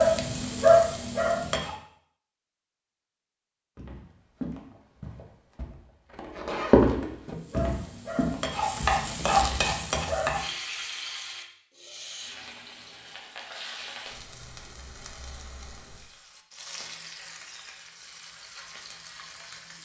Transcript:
(no speech)